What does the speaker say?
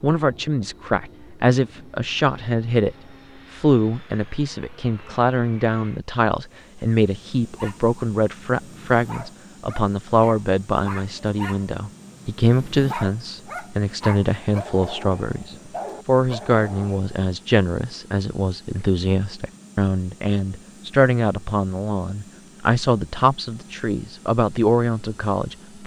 One of our chimneys cracked, as if a shot had hit it, flew, and a piece of it came clattering down the tiles and made a heap of broken red fragments upon the flower bed by my study window. He came up to the fence and extended a handful of strawberries, for his gardening was as generous as it was enthusiastic. And, starting out upon the lawn, I saw the tops of the trees about the Oriental College